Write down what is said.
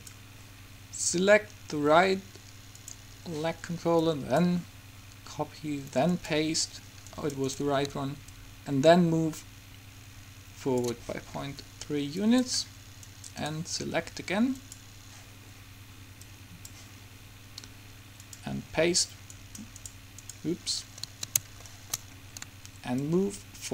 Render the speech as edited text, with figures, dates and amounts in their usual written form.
select the right leg controller, then copy, then paste. Oh, it was the right one. And then move forward by 0.3 units and select again and paste. Oops. And move